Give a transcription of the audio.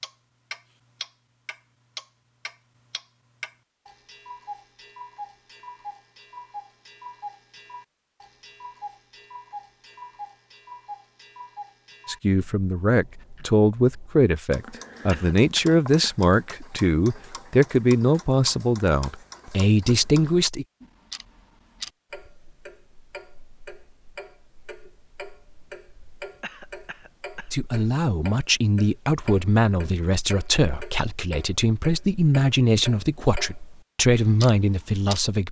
Rescue from the wreck, told with great effect. Of the nature of this mark, too, there could be no possible doubt. A distinguished... to allow much in the outward manner of the restaurateur, calculated to impress the imagination of the quadruped. Trait of mind in the philosophic